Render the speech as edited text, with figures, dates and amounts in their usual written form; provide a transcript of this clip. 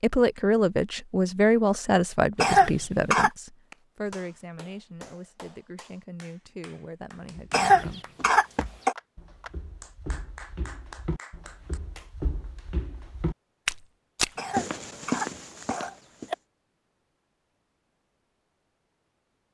Ippolit Kirillovich was very well satisfied with this piece of evidence. Further examination elicited that Grushenka knew, too, where that money had come from.